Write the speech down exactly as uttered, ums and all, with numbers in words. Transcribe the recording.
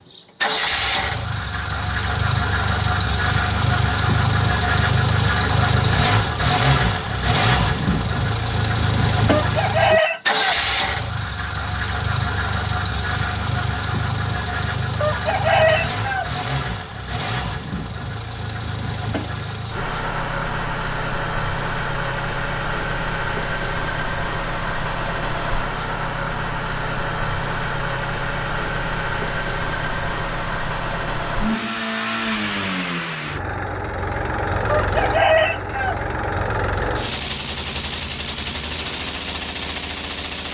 (no speech)